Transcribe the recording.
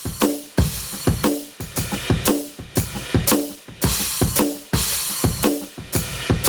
(no speech)